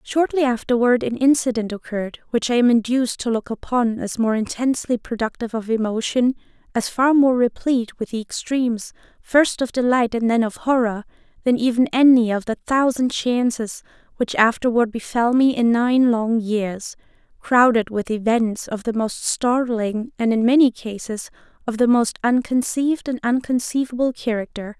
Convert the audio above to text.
Shortly afterward, an incident occurred, which I am induced to look upon as more intensely productive of emotion, as far more replete with the extremes, first of delight and then of horror, than even any of the 1,000 chances which afterward befell me in 9 long years, crowded with events of the most startling and in many cases of the most unconceived and unconceivable character.